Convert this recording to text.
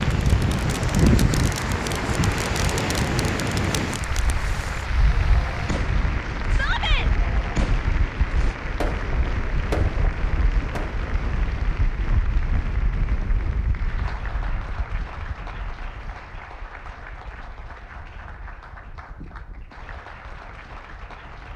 (no speech)